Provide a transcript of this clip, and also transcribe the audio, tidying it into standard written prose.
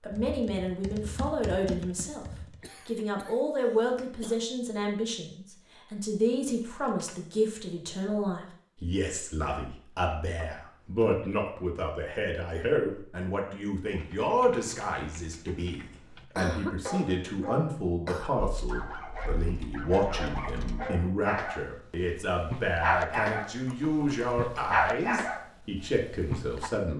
But many men and women followed Odin himself, giving up all their worldly possessions and ambitions, and to these he promised the gift of eternal life. Yes, lovey, a bear, but not without a head, I hope. And what do you think your disguise is to be? And he proceeded to unfold the parcel, the lady watching him in rapture. It's a bear, can't you use your eyes? He checked himself suddenly.